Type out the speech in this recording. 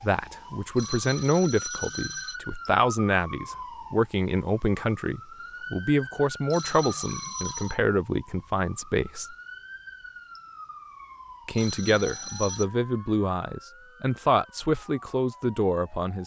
That which would present no difficulty to 1,000 navvies working in open country will be of course more troublesome in a comparatively confined space. Came together above the vivid blue eyes, and thought swiftly closed the door upon his